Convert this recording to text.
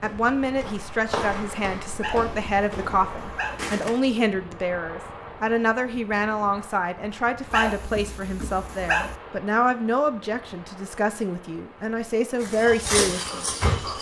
At 1 minute, he stretched out his hand to support the head of the coffin, and only hindered the bearers. At another, he ran alongside and tried to find a place for himself there. But now I've no objection to discussing with you, and I say so very seriously.